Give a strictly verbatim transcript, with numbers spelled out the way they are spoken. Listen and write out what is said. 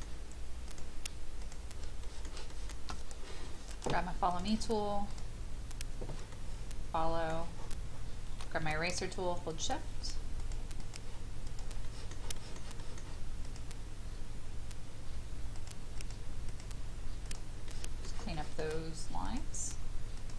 Grab my follow me tool, follow, grab my eraser tool, hold shift. Just clean up those lines.